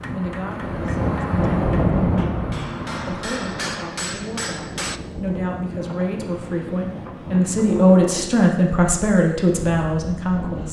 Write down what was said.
When the godmother saw no doubt because raids were frequent, and the city owed its strength and prosperity to its battles and conquests.